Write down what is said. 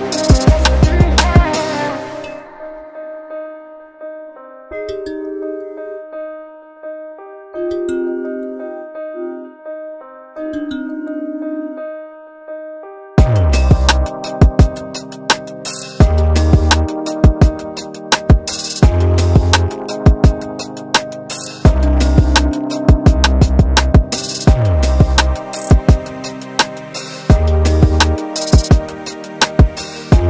(no speech)